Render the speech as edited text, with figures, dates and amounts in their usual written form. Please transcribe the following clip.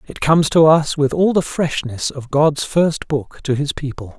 It comes to us with all the freshness of God's first book to his people.